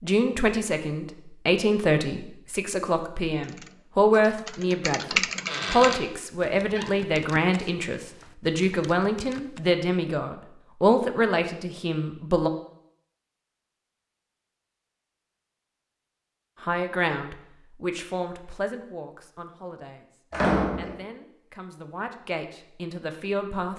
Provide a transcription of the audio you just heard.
June 22nd, 1830, 6 o'clock p.m. Haworth, near Bradford. Politics were evidently their grand interest, the Duke of Wellington their demigod. All that related to him belonged higher ground, which formed pleasant walks on holidays. And then comes the white gate into the field path